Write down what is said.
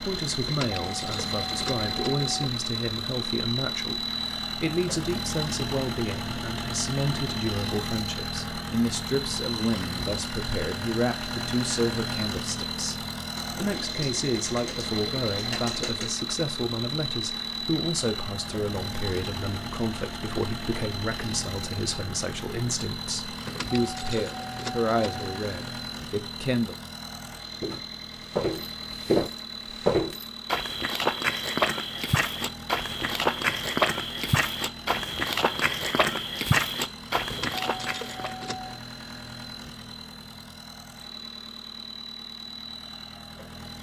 Coitus with males, as above described, always seems to him healthy and natural. It leaves a deep sense of well-being and has cemented durable friendships. In the strips of linen thus prepared, he wrapped the 2 silver candlesticks. The next case is, like the foregoing, that of a successful man of letters, who also passed through a long period of mental conflict before he became reconciled to his homosexual instincts. He was pale, her eyes were red. It kindled.